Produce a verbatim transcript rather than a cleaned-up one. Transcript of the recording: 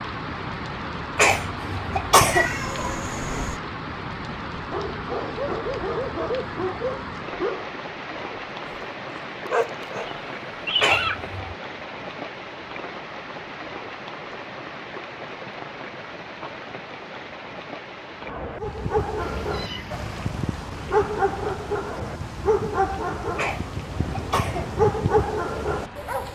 (no speech)